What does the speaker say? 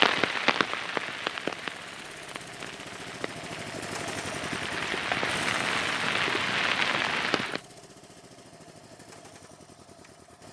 (no speech)